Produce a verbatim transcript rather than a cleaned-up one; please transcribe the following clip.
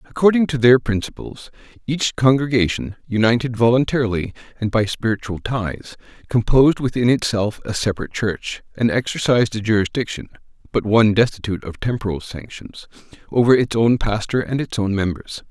According to their principles, each congregation, united voluntarily and by spiritual ties, composed within itself a separate church, and exercised a jurisdiction, but one destitute of temporal sanctions, over its own pastor and its own members.